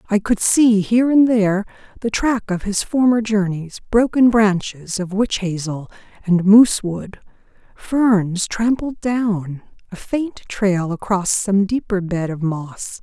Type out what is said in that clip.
I could see here and there the track of his former journeys, broken branches of witch hazel and moosewood, ferns trampled down, a faint trail across some deeper bed of moss,